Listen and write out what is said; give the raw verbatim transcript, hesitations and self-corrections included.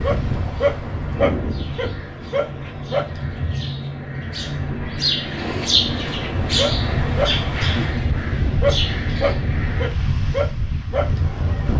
(no speech)